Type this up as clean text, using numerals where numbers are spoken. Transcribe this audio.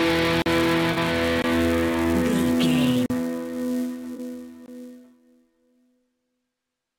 (no speech)